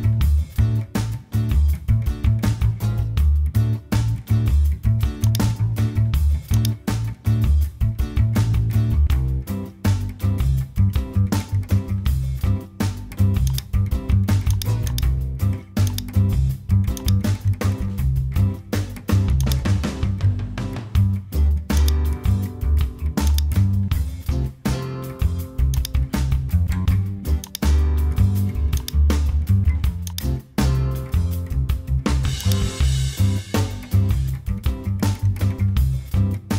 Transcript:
(no speech)